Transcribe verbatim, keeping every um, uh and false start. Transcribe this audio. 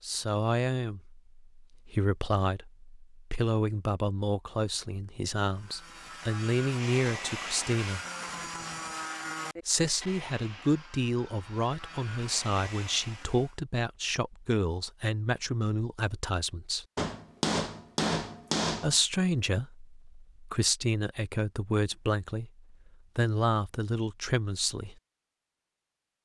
"So I am," he replied, pillowing Baba more closely in his arms and leaning nearer to Christina. Cecily had a good deal of right on her side when she talked about shop girls and matrimonial advertisements. "A stranger?" Christina echoed the words blankly, then laughed a little tremulously.